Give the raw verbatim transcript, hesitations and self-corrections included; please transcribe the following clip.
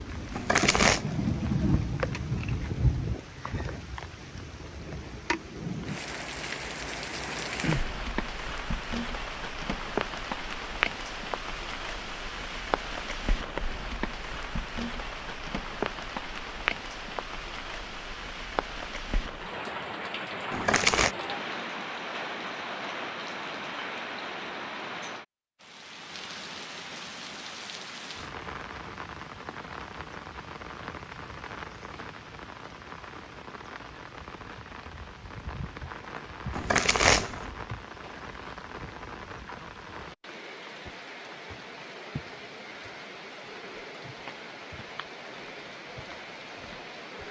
(no speech)